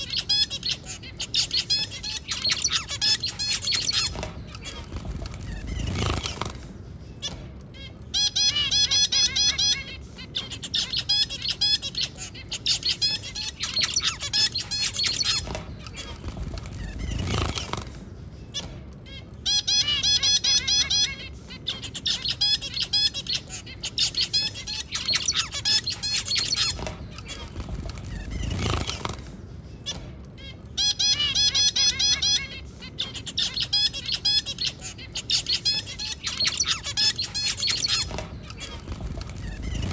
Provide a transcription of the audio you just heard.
(no speech)